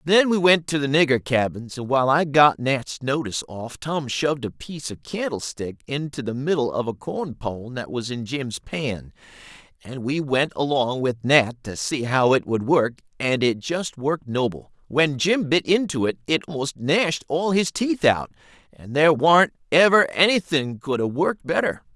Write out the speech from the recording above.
Then we went to the nigger cabins, and while I got Nat's notice off, Tom shoved a piece of candlestick into the middle of a corn pone that was in Jim's pan. And we went along with Nat to see how it would work, and it just worked noble. When Jim bit into it, it almost gnashed all his teeth out, and there warn't ever anything could have worked better.